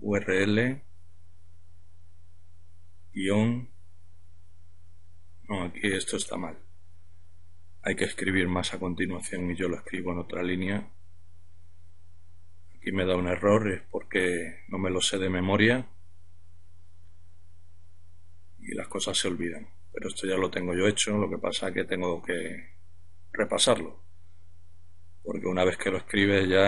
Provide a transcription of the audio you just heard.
URL no, aquí esto está mal, hay que escribir más a continuación y yo lo escribo en otra línea. Aquí me da un error, es porque no me lo sé de memoria y las cosas se olvidan, pero esto ya lo tengo yo hecho, lo que pasa es que tengo que repasarlo, porque una vez que lo escribes ya